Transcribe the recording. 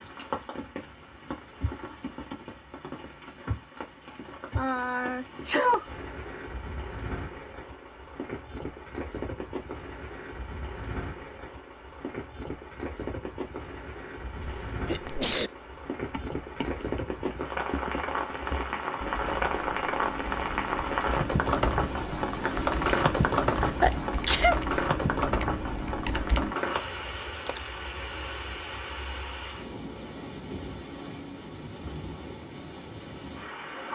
Ciao!